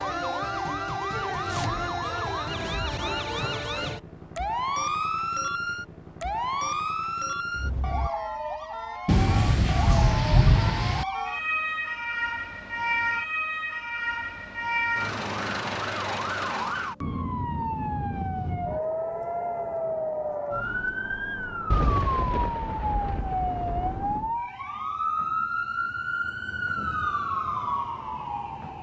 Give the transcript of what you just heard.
(no speech)